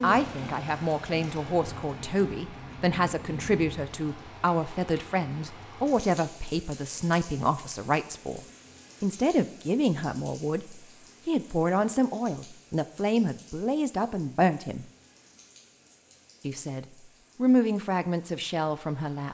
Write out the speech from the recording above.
I think I have more claim to a horse called Toby than has a contributor to Our Feathered Friend, or whatever paper the sniping officer writes for." Instead of giving her more wood, he had poured on some oil, and the flame had blazed up and burnt him. She said, removing fragments of shell from her lap.